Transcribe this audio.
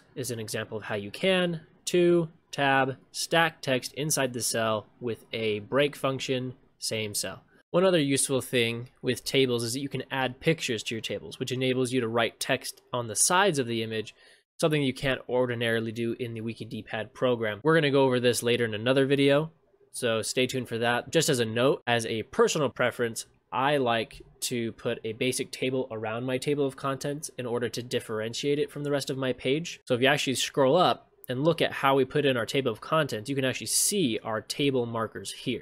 is an example of how you can. 2, tab, stack text inside the cell with a break function, same cell. One other useful thing with tables is that you can add pictures to your tables, which enables you to write text on the sides of the image, something you can't ordinarily do in the Wikidpad program. We're going to go over this later in another video, so stay tuned for that. Just as a note, as a personal preference, I like to put a basic table around my table of contents in order to differentiate it from the rest of my page. So if you actually scroll up and look at how we put in our table of contents, you can actually see our table markers here.